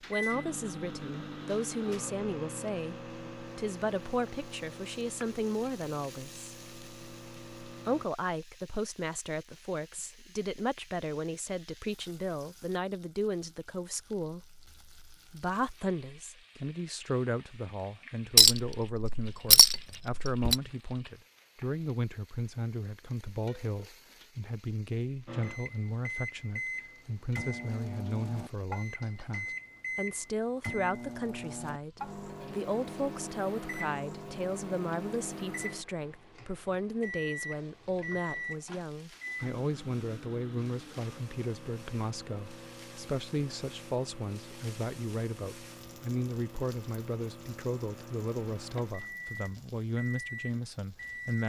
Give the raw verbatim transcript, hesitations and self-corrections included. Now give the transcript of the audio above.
When all this is written, those who knew Sammy will say, "'Tis but a poor picture, for she is something more than all this." Uncle Ike, the postmaster at the Forks, did it much better when he said to Preachin' Bill, the night of the doin's at the Cove School, "Bah thunders." Kennedy strode out to the hall and to a window overlooking the court. After a moment he pointed. During the winter, Prince Andrew had come to Bald Hills and had been gay, gentle, and more affectionate than Princess Mary had known him for a long time past. And still, throughout the countryside, the old folks tell with pride tales of the marvelous feats of strength performed in the days when Old Matt was young. I always wonder at the way rumors fly from Petersburg to Moscow, especially such false ones as that you write about. I mean the report of my brother's betrothal to the little Rostova to them, while you and Mister Jameson and